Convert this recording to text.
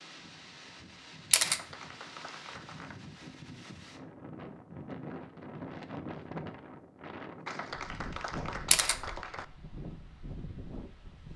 (no speech)